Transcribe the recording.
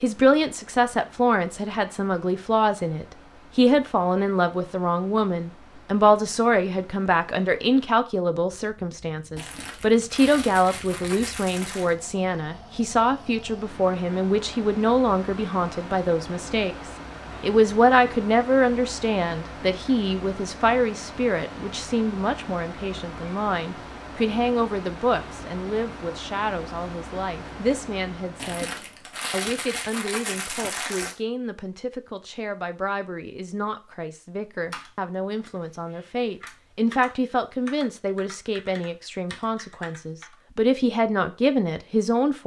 His brilliant success at Florence had had some ugly flaws in it. He had fallen in love with the wrong woman, and Baldassare had come back under incalculable circumstances. But as Tito galloped with a loose rein towards Siena, he saw a future before him in which he would no longer be haunted by those mistakes. It was what I could never understand, that he, with his fiery spirit, which seemed much more impatient than mine, could hang over the books and live with shadows all his life. This man had said, "A wicked, unbelieving pope who has gained the pontifical chair by bribery is not Christ's vicar, have no influence on their fate." In fact, he felt convinced they would escape any extreme consequences. But if he had not given it, his own